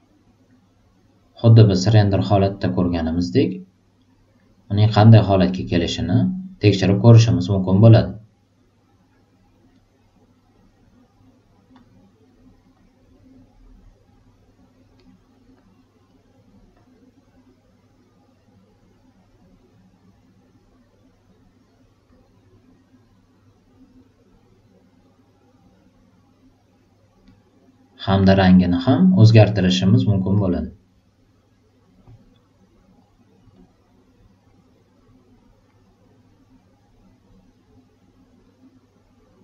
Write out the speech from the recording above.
Xuddi biz render holatda ko'rganimizdek, uning qanday holatga kelishini tekshirib ko'rishimiz mumkin bo'ladi. Hamda rangini ham o'zgartirishimiz mumkin bo'ladi.